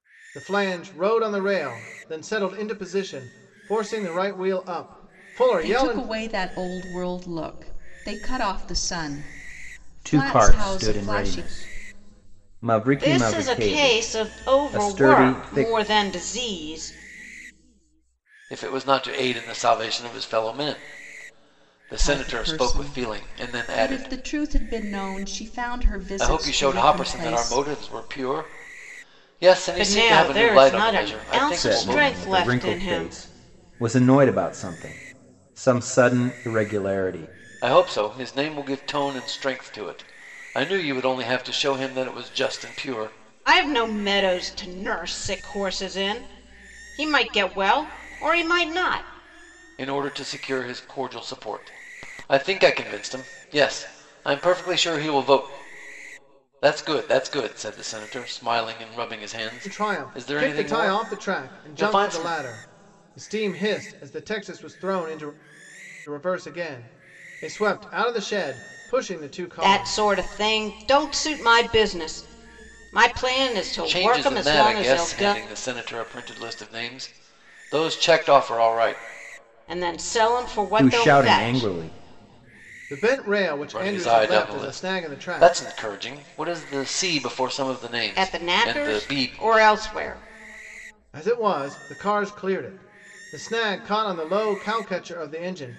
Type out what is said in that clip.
The flange rode on the rail, then settled into position, forcing the right wheel up. Fuller yelled. They took away that old world look. They cut off the sun. Two carts stood in readiness. This is a case of overwork more than disease. If it was not to aid in the salvation of his fellow men. The senator spoke with feeling, and then added, if the truth had been known, she found her visits. I hope you showed Hopperson that our motives were pure. Yes, and he seemed to have a new light on the measure. I think that strength left in him. Was annoyed about something. Some sudden irregularity. I hope so. His name will give tone and strength to it. I knew you would only have to show him that it was just and pure. I have no meadows to nurse sick horses in. He might get well, or he might not. In order to secure his cordial support. I think I convinced him. Yes, I'm perfectly sure he will vote. That's good, said the senator, smiling and rubbing his hands. In triumph, is there anything more? Kicked the tie off the track and jumped to the ladder. The steam hissed as the Texas was thrown into reverse again. They swept out of the shed, pushing the two cars. That sort of thing don't suit my business. My plan is to work them as long as they'll go. Handing the senator a printed list of names. Those checked off are all right. And then sell them for what they'll fetch. He was shouting angrily. The bent rail which Andrews had left as a snag in the track. That's encouraging. What is the C before some of the names? At the Knackers or elsewhere? As it was, the cars cleared it. The snag caught on the low cowcatcher of the engine